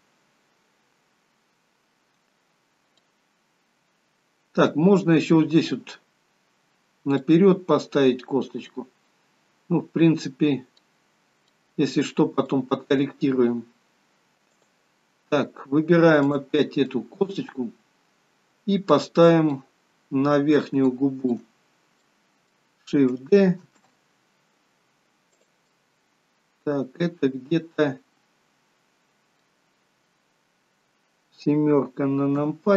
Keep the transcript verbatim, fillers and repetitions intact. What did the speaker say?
Так, можно еще вот здесь вот наперед поставить косточку. Ну, в принципе, если что, потом подкорректируем. Так, выбираем опять эту косточку и поставим на верхнюю губу. Shift D. Так, это где-то семерка на нампаде.